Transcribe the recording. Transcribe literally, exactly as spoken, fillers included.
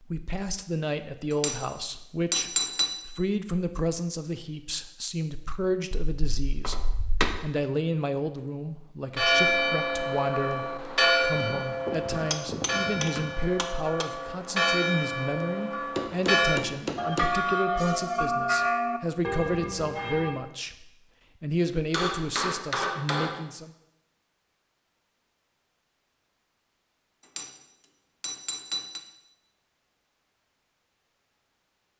We passed the night at the old house, which, freed from the presence of the Heaps, seemed purged of a disease, and I lay in my old room like a shipwrecked wanderer come home. At times, even his impaired power of concentrating his memory and attention on particular points of business has recovered itself very much, and he has been able to assist us in making some